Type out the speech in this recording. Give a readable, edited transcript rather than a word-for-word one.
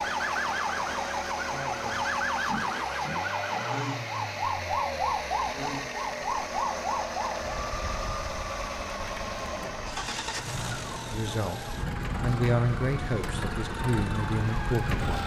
Result, and we are in great hopes that this clue may be an important one.